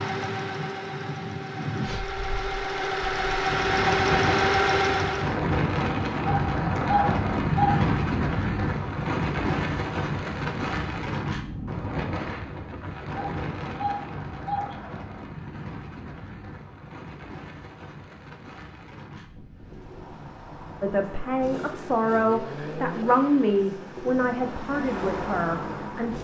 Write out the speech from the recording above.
The pang of sorrow that wrung me when I had parted with her, and